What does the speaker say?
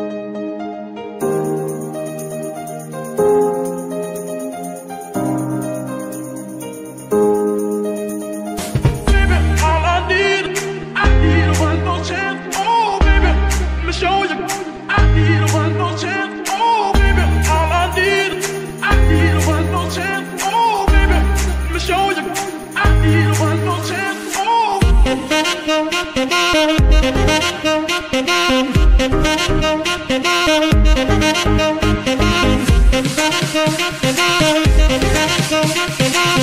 (no speech)